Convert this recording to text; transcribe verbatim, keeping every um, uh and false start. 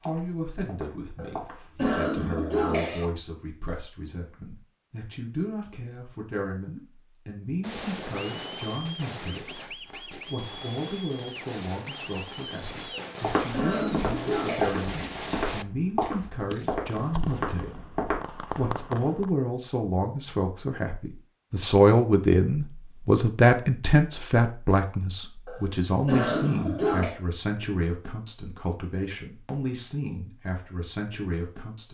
"Are you offended with me?" he said to her in a voice of repressed resentment. "That you do not care for Derriman, and mean to encourage John Wingfield, was all the world so long strove to happy. That you do not care for Derriman, and mean to encourage John Lovedale, what's all the world so long as folks are happy." The soil within was of that intense fat blackness which is only seen after a century of constant cultivation, only seen after a century of constant